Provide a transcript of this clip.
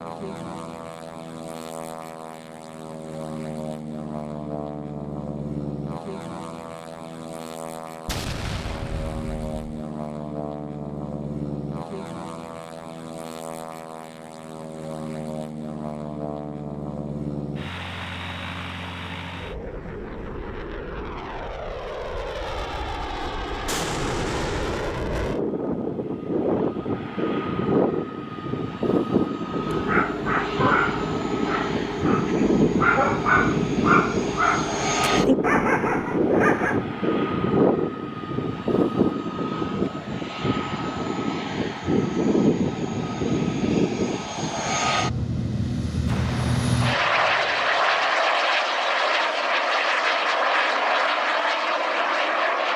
(no speech)